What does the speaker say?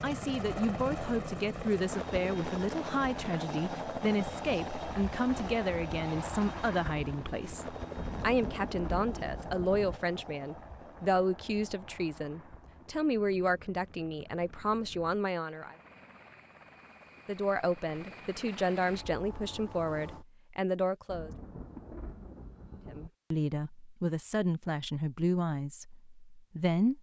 I see that you both hope to get through this affair with a little high tragedy, then escape and come together again in some other hiding place. I am Captain Dantes, a loyal Frenchman, though accused of treason. Tell me where you are conducting me, and I promise you on my honor The door opened, the 2 gendarmes gently pushed him forward, and the door closed. Leda, with a sudden flash in her blue eyes. Then